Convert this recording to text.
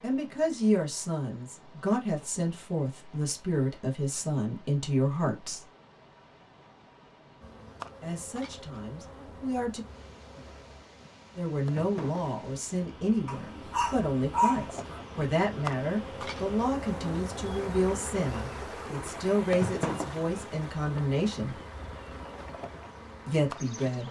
And because ye are sons, God hath sent forth the Spirit of his Son into your hearts. At such times we are to... There were no law or sin anywhere, but only Christ. For that matter, the law continues to reveal sin. It still raises its voice in condemnation. Yet be glad,